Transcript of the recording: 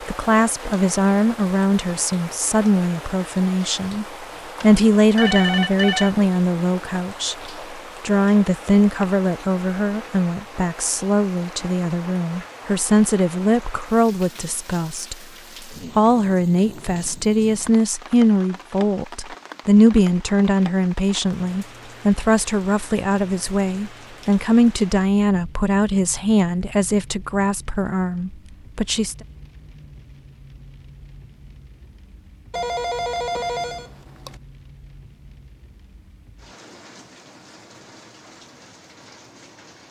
The clasp of his arm around her seemed suddenly a profanation, and he laid her down very gently on the low couch, drawing the thin coverlet over her, and went back slowly to the other room. Her sensitive lip curled with disgust, all her innate fastidiousness in revolt. The Nubian turned on her impatiently, and thrust her roughly out of his way, and coming to Diana, put out his hand as if to grasp her arm. But she